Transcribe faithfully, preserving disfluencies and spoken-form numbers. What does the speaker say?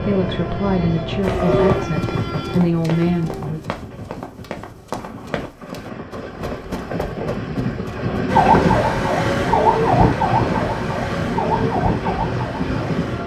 Felix replied in a cheerful accent, and the old man